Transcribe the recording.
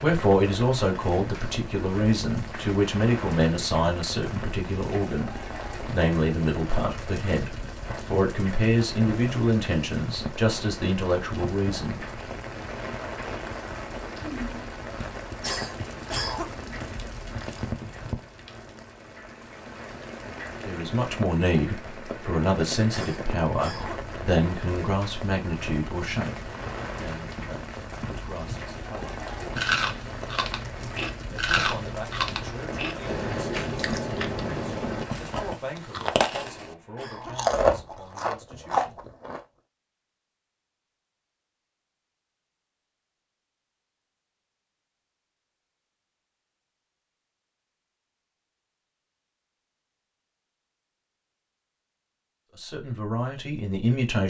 Wherefore it is also called the particular reason, to which medical men assign a certain particular organ, namely the middle part of the head. For it compares individual intentions, just as the intellectual reason. There is much more need for another sensitive power than can grasp magnitude or shape, namely that which grasps colour or form. A clip on the back of the church will be able to see the sensitive prince, as no banker will be responsible for all the counterfeits upon his institution. A certain variety in the immutation